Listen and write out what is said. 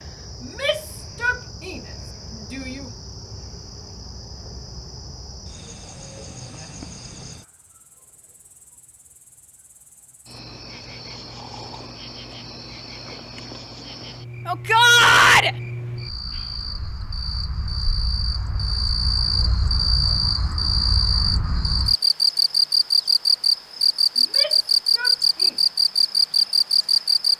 Mr. Penis, do you? Oh God! Mr. Penis.